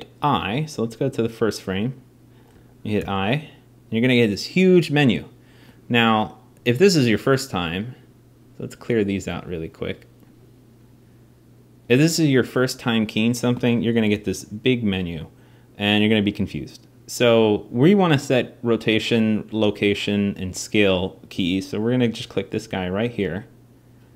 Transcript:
I, so let's go to the first frame. You hit I, and you're gonna get this huge menu. Now, if this is your first time, so let's clear these out really quick. If this is your first time keying something, you're gonna get this big menu and you're gonna be confused. So we wanna set rotation, location, and scale keys. So we're gonna just click this guy right here.